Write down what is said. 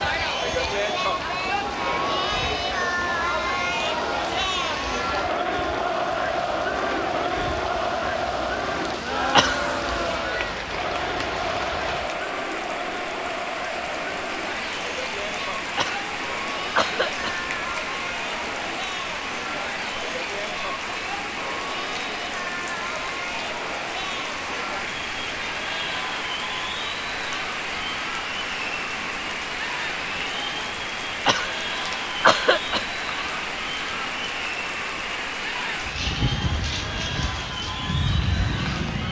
(no speech)